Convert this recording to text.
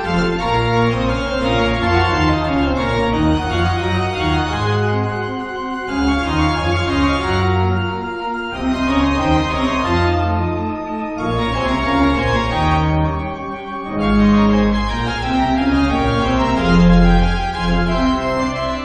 (no speech)